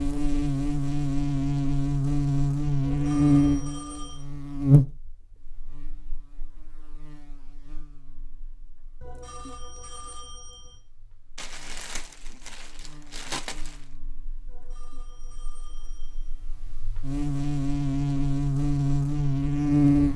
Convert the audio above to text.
(no speech)